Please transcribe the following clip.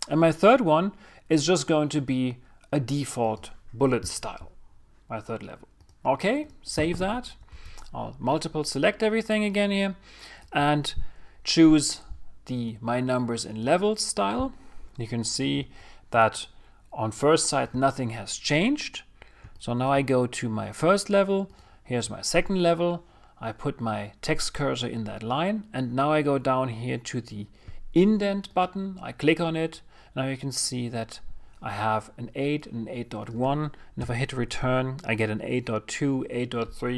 And my third one is just going to be a default bullet style, my third level. Okay, save that. I'll multiple select everything again here and choose the my numbers in levels style. You can see that on first sight nothing has changed. So now I go to my first level, here's my second level, I put my text cursor in that line, and now I go down here to the indent button, I click on it. Now you can see that I have an 8 and an 8.1, and if I hit return I get an 8.2, 8.3,